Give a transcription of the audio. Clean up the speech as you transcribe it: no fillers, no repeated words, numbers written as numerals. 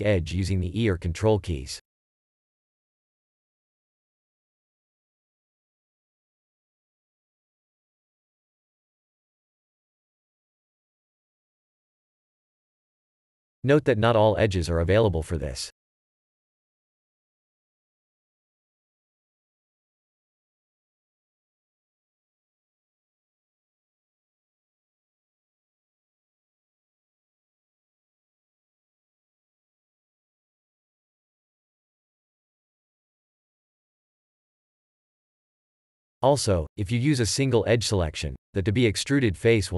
edge using the E or Control keys. Note that not all edges are available for this. Also, if you use a single edge selection, the to be extruded face will